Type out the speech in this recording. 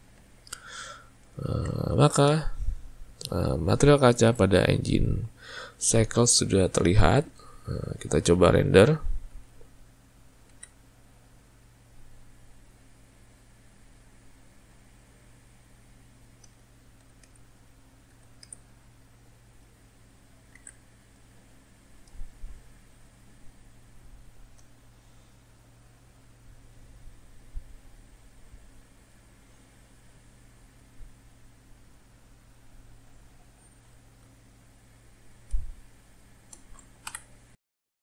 Maka material kaca pada engine cycle sudah terlihat. Kita coba render.